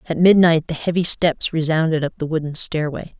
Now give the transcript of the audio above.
At midnight, the heavy steps resounded up the wooden stairway.